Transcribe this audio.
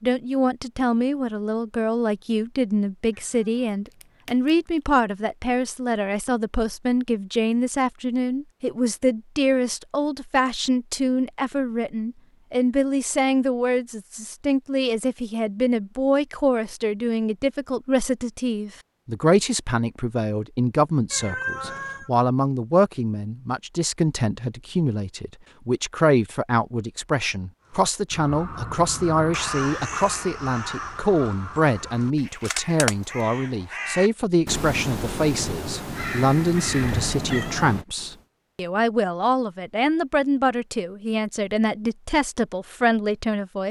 Don't you want to tell me what a little girl like you did in a big city and read me part of that Paris letter I saw the postman give Jane this afternoon? It was the dearest old-fashioned tune ever written, and Billy sang the words as distinctly as if he had been a boy chorister doing a difficult recitative. The greatest panic prevailed in government circles, while among the working men much discontent had accumulated, which craved for outward expression. Across the Channel, across the Irish Sea, across the Atlantic, corn, bread and meat were tearing to our relief. Save for the expression of the faces, London seemed a city of tramps. "I will, all of it, and the bread and butter too," he answered in that detestable friendly tone of voice.